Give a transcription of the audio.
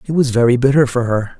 It was very bitter for her.